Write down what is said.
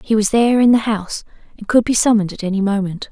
He was there in the house and could be summoned at any moment.